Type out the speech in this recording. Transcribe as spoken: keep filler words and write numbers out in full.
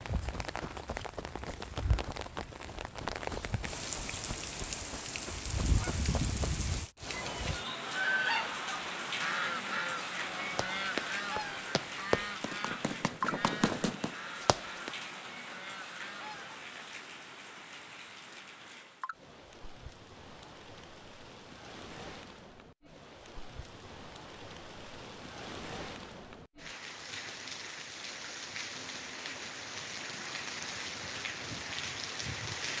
(no speech)